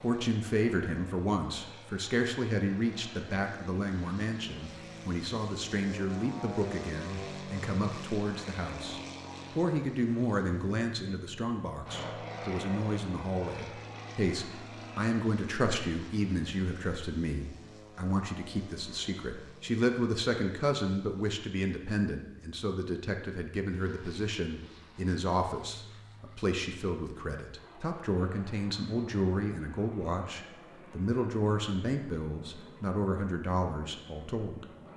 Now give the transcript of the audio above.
Fortune favored him for once, for scarcely had he reached the back of the Langmore mansion when he saw the stranger leap the brook again and come up towards the house. Before he could do more than glance into the strongbox, there was a noise in the hallway. "Hayes, I am going to trust you even as you have trusted me. I want you to keep this a secret." She lived with a second cousin but wished to be independent, and so the detective had given her the position in his office, a place she filled with credit. The top drawer contained some old jewelry and a gold watch. The middle drawer some bank bills, not over $100 all told.